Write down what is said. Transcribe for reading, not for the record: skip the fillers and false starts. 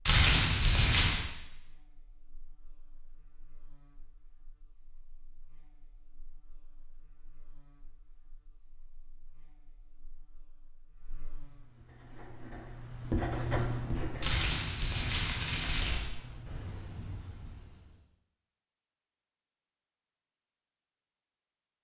(no speech)